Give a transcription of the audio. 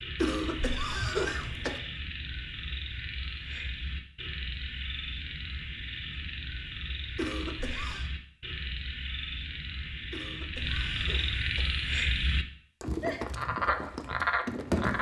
(no speech)